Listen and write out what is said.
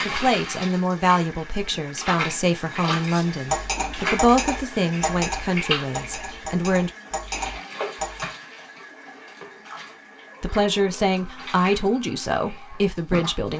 The plate and the more valuable pictures found a safer home in London, but the bulk of the things went country ways and were in the pleasure of saying, "I told you so," if the bridge building